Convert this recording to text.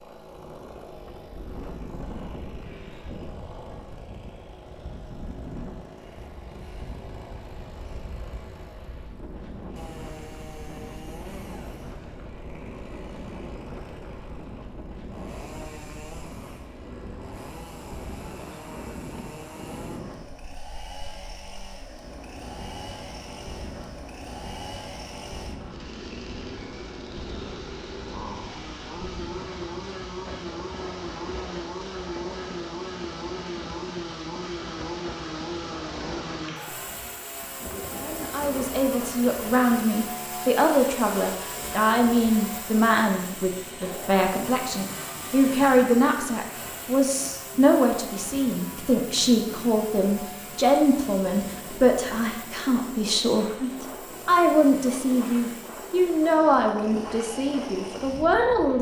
Was able to look round me, the other traveller, I mean the man with the fair complexion, who carried the knapsack, was nowhere to be seen. I think she called them gentlemen, but I can't be sure. I wouldn't deceive you. You know I wouldn't deceive you for the world.